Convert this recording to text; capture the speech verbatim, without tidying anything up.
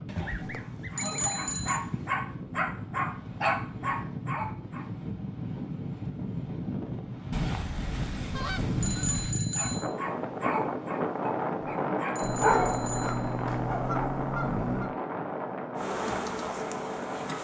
(no speech)